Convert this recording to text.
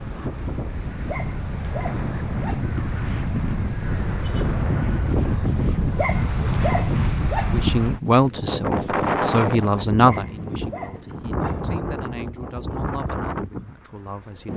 Wishing well to self, so he loves another in wishing well to him. It seems that an angel does not love another with mutual love as he